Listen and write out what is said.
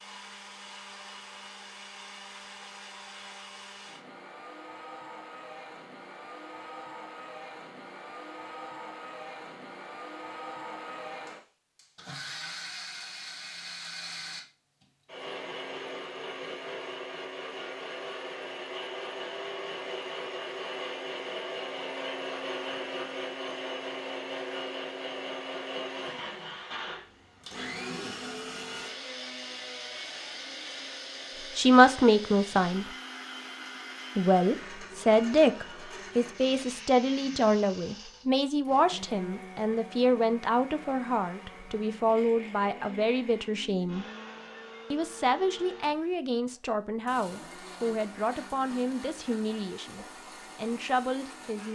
She must make no sign. "Well," said Dick. His face steadily turned away. Maisie watched him, and the fear went out of her heart, to be followed by a very bitter shame. He was savagely angry against Torpenhow, who had brought upon him this humiliation, and troubled his